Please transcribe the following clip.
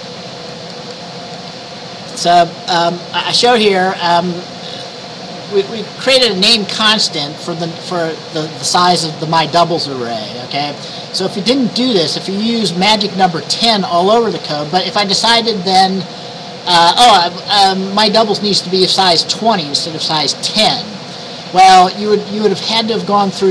So I showed here, we created a named constant for the size of the my doubles array, okay? So if you didn't do this, if you use magic number 10 all over the code, but if I decided then, my doubles needs to be of size 20 instead of size 10, well, you would have had to have gone through